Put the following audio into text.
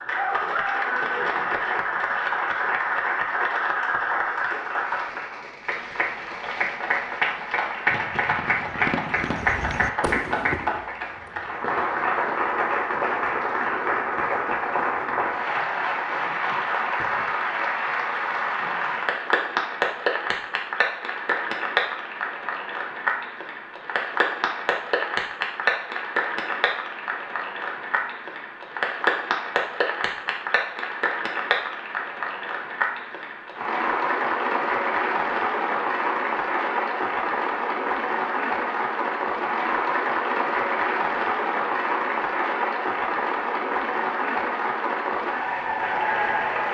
(no speech)